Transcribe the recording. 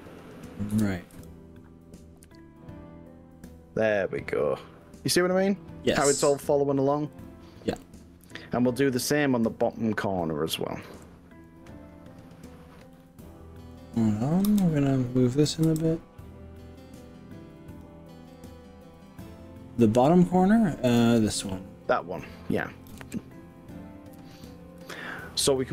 Right. There we go. You see what I mean? Yes. How it's all following along? Yeah. And we'll do the same on the bottom corner as well. Hold on, we're gonna move this in a bit. The bottom corner? This one. That one, yeah. So we can